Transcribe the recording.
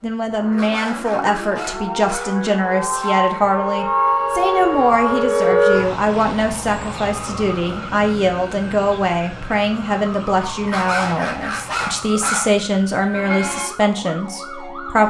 Then with a manful effort to be just and generous, he added heartily, "Say no more, he deserves you. I want no sacrifice to duty. I yield and go away, praying heaven to bless you now and always." Which these cessations are merely suspensions,